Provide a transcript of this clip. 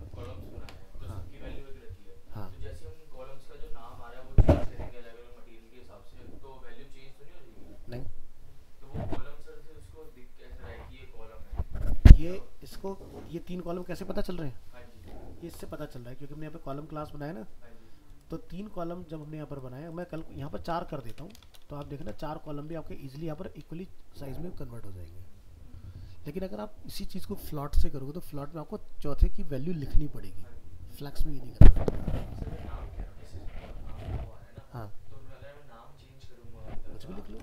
Columns बनाए हैं तो सबकी वैल्यू एक रहती है। तो जैसे हम कॉलम्स का जो नाम आ रहा है वो चेंज करेंगे अलग अलग मटेरियल के हिसाब से तो वैल्यू चेंज तो नहीं हो जाएगी? नहीं। तो वो कॉलम सर से उसको दिख कैसे रहा है कि ये कॉलम है? ये इसको ये 3 कॉलम कैसे पता चल रहे हैं? हाँ जी। इससे पता चल रहा है क्योंकि हमने यहाँ पे कॉलम क्लास बनाया ना। हाँ जी। तो 3 कॉलम जब हमने यहाँ पर बनाया, मैं कल यहाँ पर 4 कर देता हूँ तो आप देखें ना 4 कॉलम भी आपके इजीली यहाँ पर इक्वली साइज में कन्वर्ट हो जाएंगे। लेकिन अगर आप इसी चीज़ को फ्लॉट से करोगे तो फ्लॉट में आपको चौथे की वैल्यू लिखनी पड़ेगी, फ्लैक्स में ये नहीं करना। हाँ तो मैं नाम चेंज करूँगा, कुछ भी लिख लो।